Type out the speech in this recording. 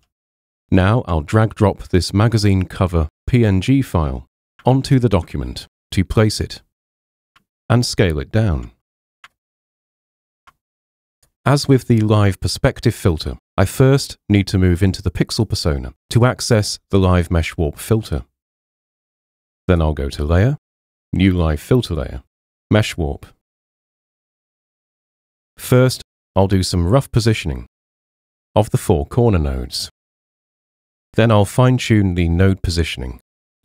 Now I'll drag-drop this magazine cover PNG file onto the document to place it, and scale it down. As with the live perspective filter, I first need to move into the pixel persona to access the live mesh warp filter. Then I'll go to Layer, New Live Filter Layer, Mesh Warp. First, I'll do some rough positioning of the 4 corner nodes. Then I'll fine-tune the node positioning